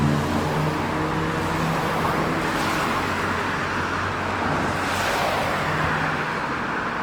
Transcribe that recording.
(no speech)